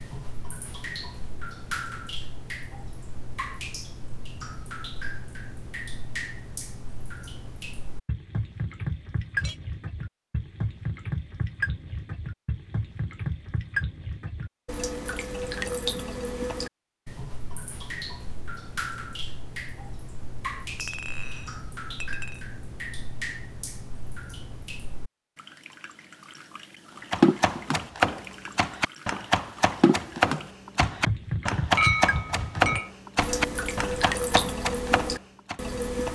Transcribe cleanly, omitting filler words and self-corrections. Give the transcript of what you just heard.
(no speech)